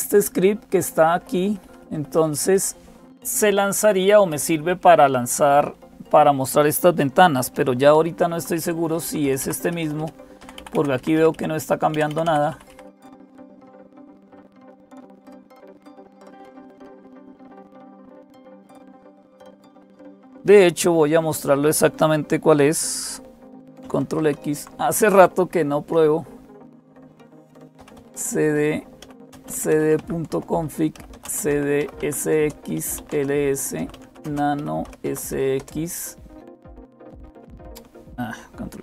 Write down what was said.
este script que está aquí, entonces se lanzaría o me sirve para lanzar, para mostrar estas ventanas, pero ya ahorita no estoy seguro si es este mismo, porque aquí veo que no está cambiando nada. De hecho voy a mostrarlo exactamente cuál es. Control X. Hace rato que no pruebo cd.config cdsx ls nano sx control